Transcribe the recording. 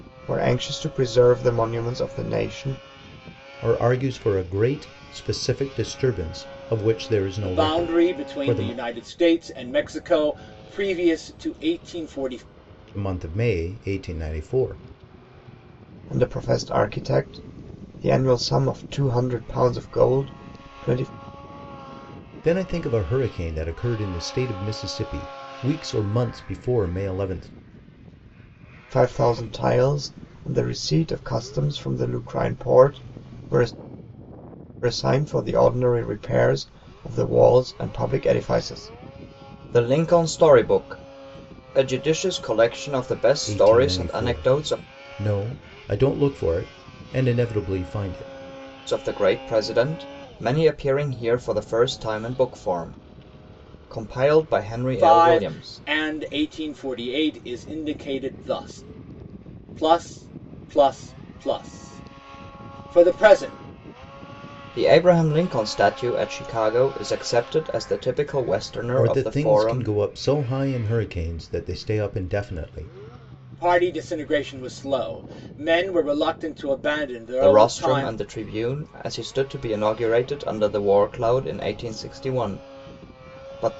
or anxious to preserve the monuments of the nation, or argues for a great, specific disturbance of which there is no record. Boundary between the United States and Mexico previous to 1840. The month of May, 1894. And the professed architect, the annual sum of 200 pounds of gold, 20. Then I think of a hurricane that occurred in the state of Mississippi, weeks or months before May 11th. 5,000 tiles, and the receipt of customs from the Lucrine port were assigned for the ordinary repairs of the walls and public edifices. The Lincoln Storybook, a judicious collection of the best stories and anecdotes of... No, I don't look for it, and inevitably find it. ...of the great president, many appearing here for the first time in book form. Compiled by Henry L. Williams. And 1848 is indicated thus. Plus, plus, plus. For the present. The Abraham Lincoln statue at Chicago is accepted as the typical Westerner of the Forum. Or that things can go up so high in hurricanes that they stay up indefinitely. Party disintegration was slow. Men were reluctant to abandon their own rostrum and the Tribune, as he stood to be inaugurated under the war cloud in 1861. But